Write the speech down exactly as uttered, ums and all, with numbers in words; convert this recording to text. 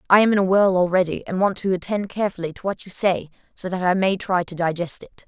I am in a whirl already and want to attend carefully to what you say so that I may try to digest it.